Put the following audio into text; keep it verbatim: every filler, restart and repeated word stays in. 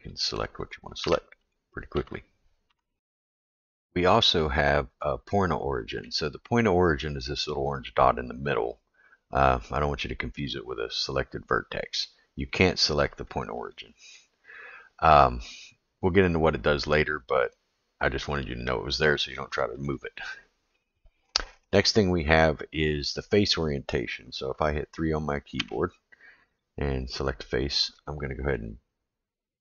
you can select what you want to select pretty quickly. We also have a point of origin. So the point of origin is this little orange dot in the middle. Uh, I don't want you to confuse it with a selected vertex. You can't select the point of origin. Um, we'll get into what it does later, but I just wanted you to know it was there so you don't try to move it. Next thing we have is the face orientation. So if I hit three on my keyboard and select face, I'm going to go ahead and